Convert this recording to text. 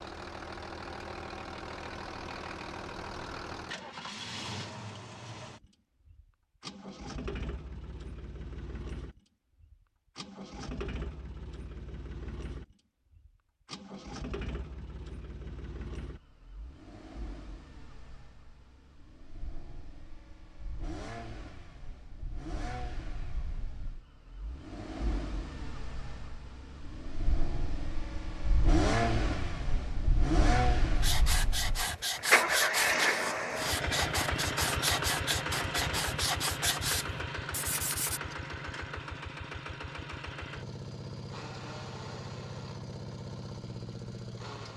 (no speech)